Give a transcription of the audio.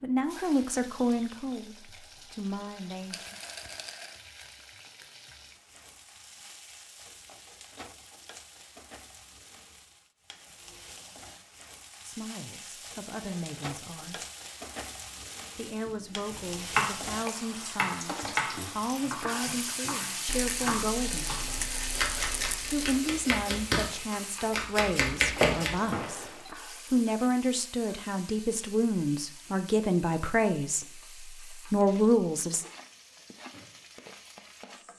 But now her looks are coy and cold to my nature. Smiles of other maidens are. The air was vocal with 1,000 songs. All was bright and clear, cheerful and golden. Who envies none that chance doth raise or loves, who never understood how deepest wounds are given by praise, nor rules of